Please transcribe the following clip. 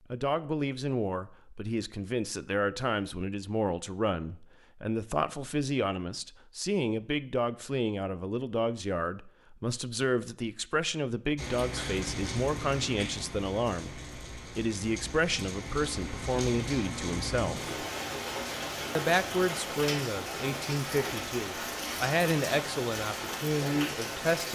A dog believes in war, but he is convinced that there are times when it is moral to run. And the thoughtful physiognomist, seeing a big dog fleeing out of a little dog's yard, must observe that the expression of the big dog's face is more conscientious than alarm. It is the expression of a person performing a duty to himself. The backward spring of 1852, I had an excellent opportunity of testing